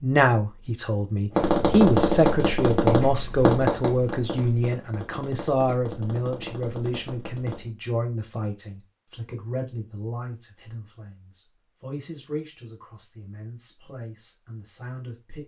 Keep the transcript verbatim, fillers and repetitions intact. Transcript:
Now, he told me, he was secretary of the Moscow Metalworkers' Union and a commissar of the Military Revolutionary Committee during the fighting. Flickered redly the light of hidden flames. Voices reached us across the immense place, and the sound of pick